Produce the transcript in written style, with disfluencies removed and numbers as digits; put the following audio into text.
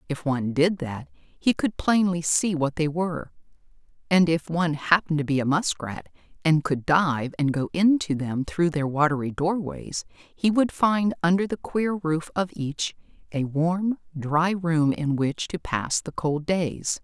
If one did that, he could plainly see what they were. And if one happened to be a muskrat and could dive and go into them through their watery doorways, he would find under the queer roof of each a warm, dry room in which to pass the cold days.